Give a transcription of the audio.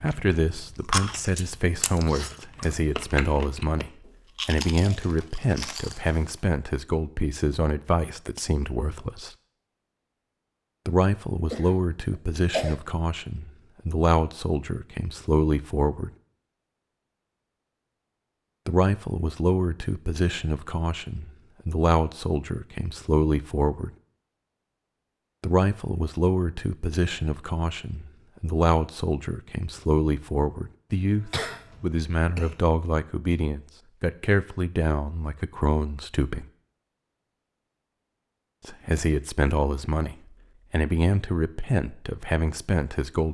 After this, the prince set his face homeward, as he had spent all his money, and he began to repent of having spent his gold pieces on advice that seemed worthless. The rifle was lowered to a position of caution, and the loud soldier came slowly forward. The rifle was lowered to a position of caution, and the loud soldier came slowly forward. The rifle was lowered to a position of caution, and the loud soldier came slowly forward. The youth, with his manner of dog-like obedience, got carefully down like a crone stooping, as he had spent all his money, and he began to repent of having spent his gold